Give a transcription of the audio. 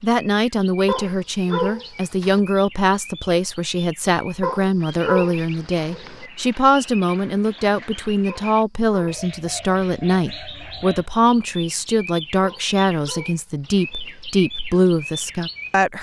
That night, on the way to her chamber, as the young girl passed the place where she had sat with her grandmother earlier in the day, she paused a moment and looked out between the tall pillars into the starlit night, where the palm trees stood like dark shadows against the deep, deep blue of the sky. At